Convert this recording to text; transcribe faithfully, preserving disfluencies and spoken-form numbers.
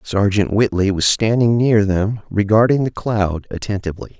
Sergeant Whitley was standing near them, regarding the cloud attentively.